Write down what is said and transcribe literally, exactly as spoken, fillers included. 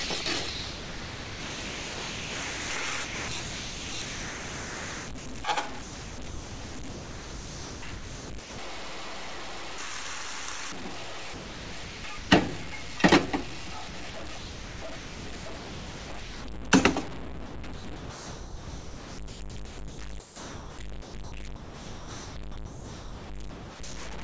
(no speech)